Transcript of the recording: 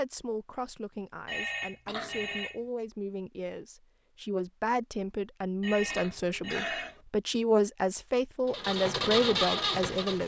had small cross-looking eyes and uncertain, always moving ears. She was bad-tempered and most unsociable, but she was as faithful and as brave a dog as ever lived.